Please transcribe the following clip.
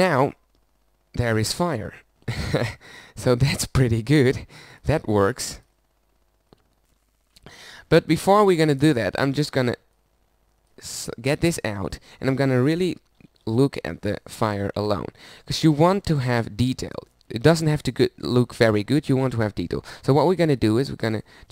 Now there is fire. So that's pretty good. That works. But before we're gonna do that, I'm just gonna get this out, and I'm gonna really look at the fire alone, because you want to have detail. It doesn't have to look very good. You want to have detail. So what we're gonna do is we're gonna